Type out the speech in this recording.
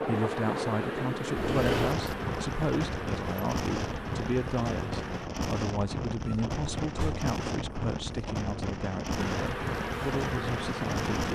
He lived outside a countership dwelling house, supposed, as I argued, to be a dyer's. Otherwise it would have been impossible to account for his perch sticking out of the garret window. What orders of society